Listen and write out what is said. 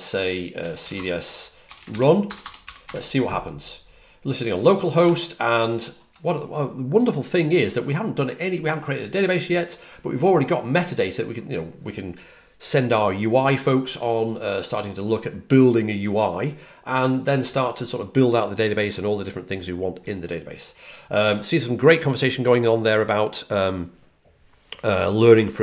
say cds run. Let's see what happens. Listening on localhost, and what a wonderful thing is that we haven't created a database yet, but we've already got metadata that we can send our UI folks on, starting to look at building a UI, and then start to sort of build out the database and all the different things we want in the database. See some great conversation going on there about learning from